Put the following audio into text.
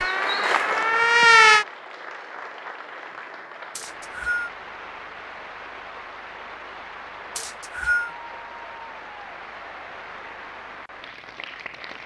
(no speech)